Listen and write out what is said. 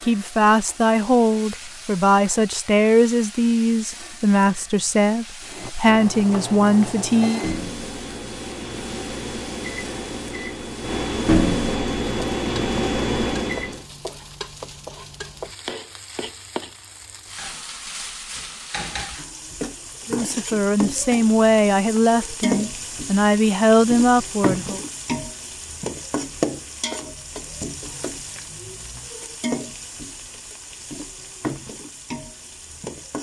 Keep fast thy hold, for by such stairs as these, the master said, panting as one fatigued. Lucifer in the same way I had left him, and I beheld him upward.